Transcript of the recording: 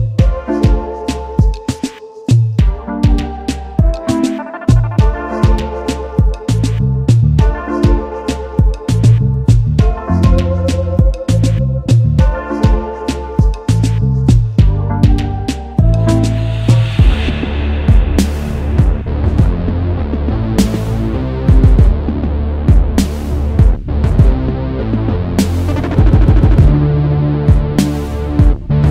(no speech)